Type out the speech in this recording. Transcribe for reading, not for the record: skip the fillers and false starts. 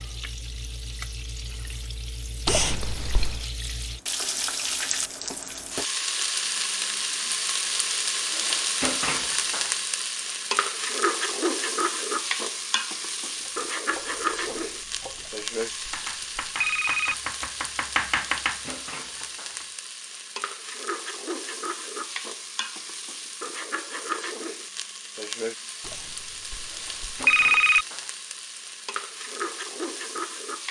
(no speech)